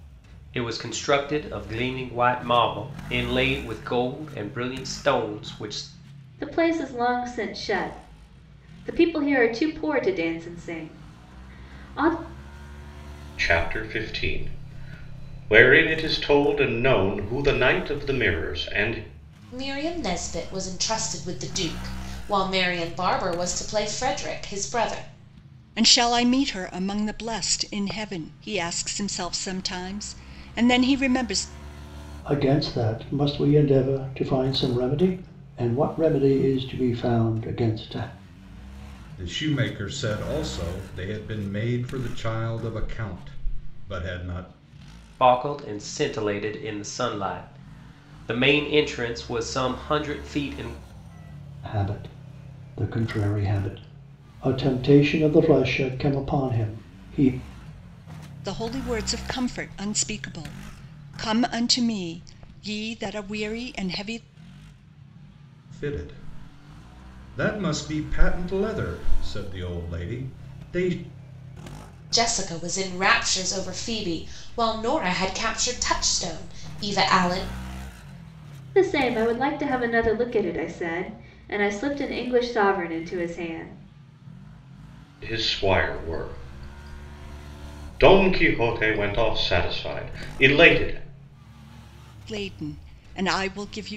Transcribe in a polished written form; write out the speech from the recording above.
It was constructed of gleaming white marble, inlaid with gold and brilliant stones which... The place is long since shut. The people here are too poor to dance and sing. Chapter 15, wherein it is told and known who the Knight of the Mirrors and... Miriam Nesbit was entrusted with the Duke, while Marion Barber was to play Frederick, his brother. And shall I meet her among the blessed in heaven, he asks himself sometimes, and then he remembers... Against that must we endeavour to find some remedy, and what remedy is to be found against that? The shoemaker said also they had been made for the child of a count, but had not... Sparkled and scintillated in the sunlight. The main entrance was some 100 feet in... Habit, the contrary habit. A temptation of the flesh had come upon him. The holy words of comfort unspeakable. Come unto me, ye that are weary and heavy... Fitted. That must be patent leather, said the old lady. Jessica was in raptures over Phoebe, while Nora had captured Touchstone. Eva Allen... The same, I would like to have another look at it, I said, and I slipped an English sovereign into his hand. His squire were. Don Quixote went off satisfied, elated. Laden, and I will give you